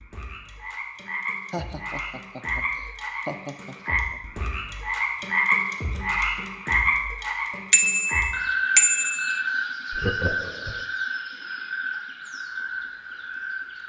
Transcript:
(no speech)